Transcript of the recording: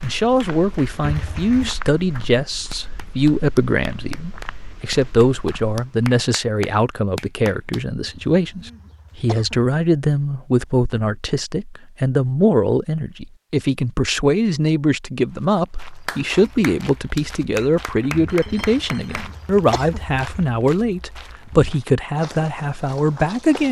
In Shaw's work we find few studied jests, few epigrams even, except those which are the necessary outcome of the characters and the situations. He has derided them with both an artistic and a moral energy. If he can persuade his neighbors to give them up, he should be able to piece together a pretty good reputation again. Arrived half an hour late, but he could have that half hour back again.